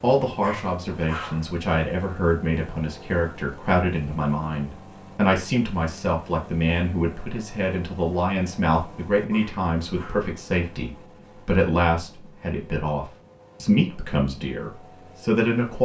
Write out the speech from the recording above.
All the harsh observations which I had ever heard made upon his character crowded into my mind, and I seemed to myself like the man who had put his head into the lion's mouth a great many times with perfect safety, but at last had it bit off. As meat becomes dear, so that in a